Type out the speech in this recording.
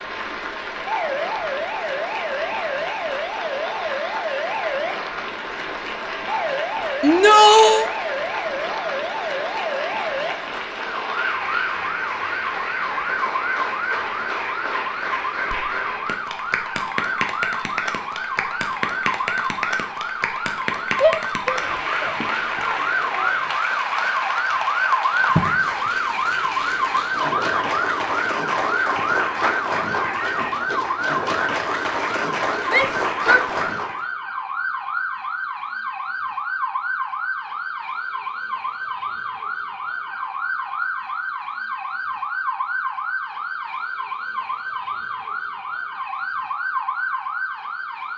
No!